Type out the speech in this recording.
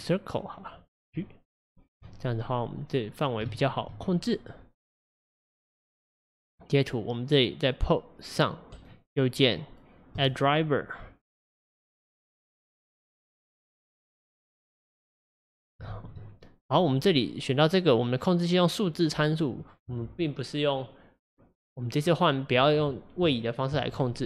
circle 哈，这样的话我们这范围比较好控制。接图我们这里在 port 上右键 add driver， 好，我们这里选到这个，我们的控制器用数字参数，我们并不是用，我们这次换不要用位移的方式来控制。